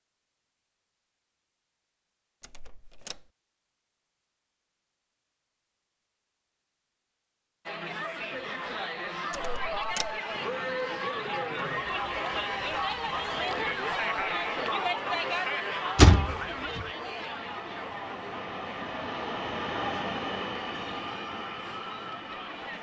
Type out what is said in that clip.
(no speech)